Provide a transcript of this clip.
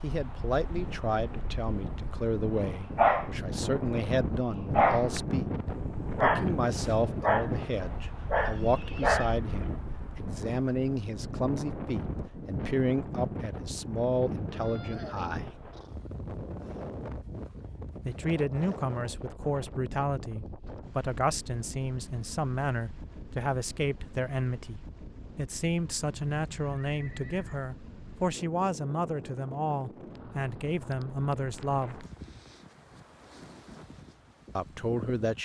He had politely tried to tell me to clear the way, which I certainly had done with all speed. Picking myself out of the hedge, I walked beside him, examining his clumsy feet and peering up at his small, intelligent eye. They treated newcomers with coarse brutality, but Augustine seems, in some manner, to have escaped their enmity. It seemed such a natural name to give her, for she was a mother to them all, and gave them a mother's love. I've told her that